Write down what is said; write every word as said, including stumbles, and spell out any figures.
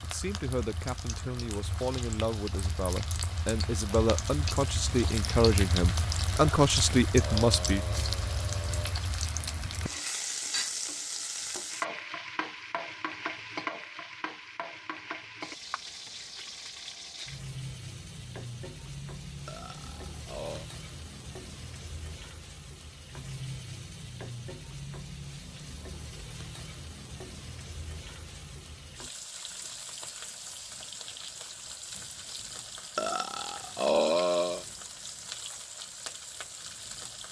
It seemed to her that Captain Tilney was falling in love with Isabella, and Isabella unconsciously encouraging him. Unconsciously, it must be.